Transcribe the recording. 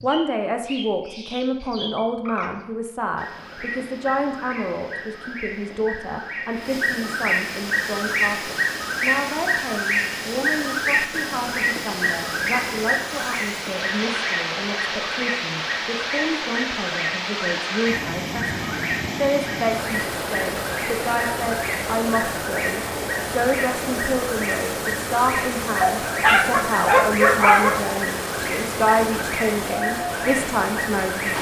One day as he walked, he came upon an old man who was sad because the giant Ameraunt was keeping his daughter and 15 sons in the strong castle. Now there came, warming the frosty heart of December, that delightful atmosphere of mystery and expectation which forms one pleasure of the great Yuletide festival. Phyllis begged him to stay, but Guy said, "I must go. Go dressed in pilgrim robes, with staff in hand, and set out on this long journey." Guy reached home again, this time to marry his